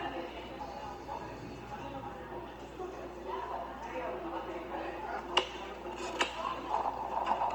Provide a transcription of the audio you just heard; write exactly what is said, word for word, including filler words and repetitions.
(no speech)